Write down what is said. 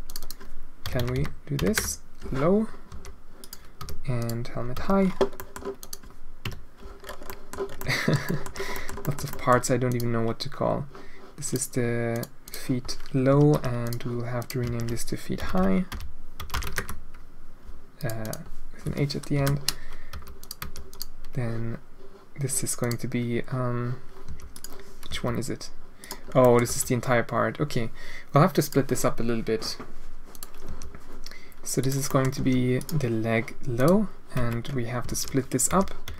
Can we do this? Low and helmet high. Lots of parts I don't even know what to call. This is the feet low, and we'll have to rename this to feet high with an H at the end. Then this is going to be which one is it? Oh, this is the entire part. Okay, we'll have to split this up a little bit. So this is going to be the leg low, and we have to split this up